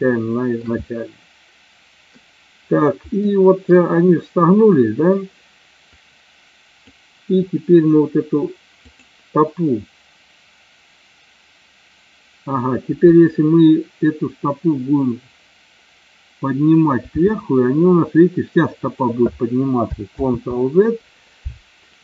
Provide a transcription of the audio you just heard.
ставим на изначально. Так, и вот они согнулись, да? И теперь мы вот эту стопу. Ага, теперь если мы эту стопу будем поднимать сверху, и они у нас, видите, вся стопа будет подниматься. Ctrl-Z.